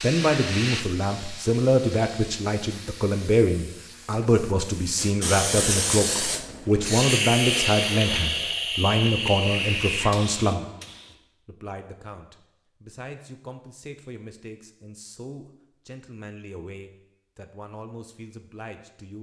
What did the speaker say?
Then by the gleam of a lamp, similar to that which lighted the columbarium, Albert was to be seen wrapped up in a cloak, which one of the bandits had lent him, lying in a corner in profound slumber. Replied the Count, "Besides, you compensate for your mistakes in so gentlemanly a way that one almost feels obliged to you